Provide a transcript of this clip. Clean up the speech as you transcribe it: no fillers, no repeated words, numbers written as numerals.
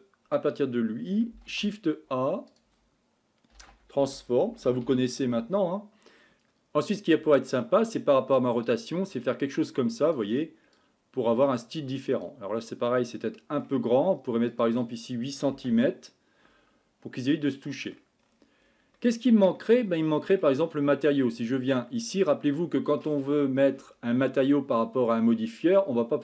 à partir de lui, Shift A, transforme, ça vous connaissez maintenant. Hein. Ensuite, ce qui pourrait être sympa, c'est par rapport à ma rotation, c'est faire quelque chose comme ça, vous voyez, pour avoir un style différent. Alors là, c'est pareil, c'est peut-être un peu grand. On pourrait mettre par exemple ici 8 cm pour qu'ils évitent de se toucher. Qu'est-ce qui me manquerait? Il me manquerait par exemple le matériau. Si je viens ici, rappelez-vous que quand on veut mettre un matériau par rapport à un modifieur, on ne va pas